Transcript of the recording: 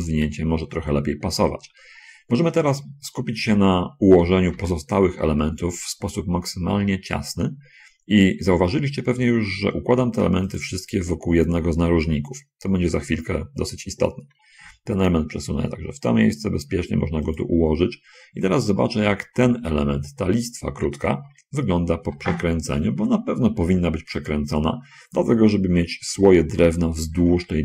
zwinięcie może trochę lepiej pasować. Możemy teraz skupić się na ułożeniu pozostałych elementów w sposób maksymalnie ciasny i zauważyliście pewnie już, że układam te elementy wszystkie wokół jednego z narożników. To będzie za chwilkę dosyć istotne. Ten element przesunę także w to miejsce, bezpiecznie można go tu ułożyć. I teraz zobaczę, jak ten element, ta listwa krótka, wygląda po przekręceniu, bo na pewno powinna być przekręcona, dlatego żeby mieć słoje drewna wzdłuż tej